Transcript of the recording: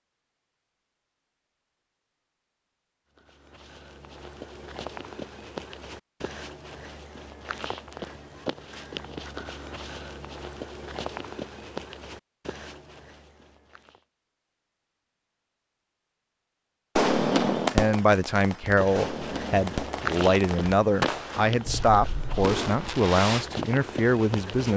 And by the time Carol had lighted another, I had stopped, of course, not to allow us to interfere with his business.